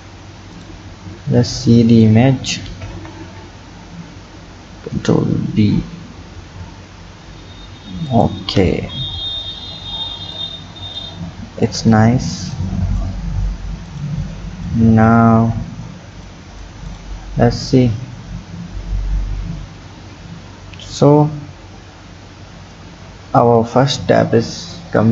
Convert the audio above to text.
Let's see the image. Control D. Okay, it's nice. Now let's see. So our first step is